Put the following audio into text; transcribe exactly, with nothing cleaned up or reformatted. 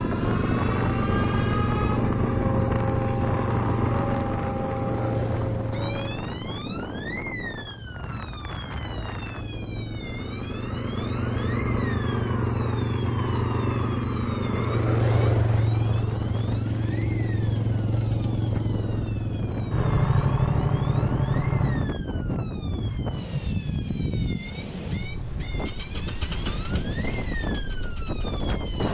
(no speech)